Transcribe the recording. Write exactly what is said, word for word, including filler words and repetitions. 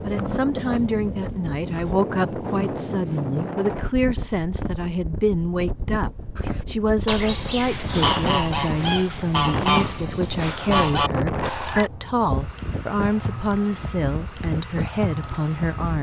But at some time during that night I woke up quite suddenly, with a clear sense that I had been waked up. She was of a slight figure, as I knew from the ease with which I carried her, but tall, her arms upon the sill, and her head upon her arm.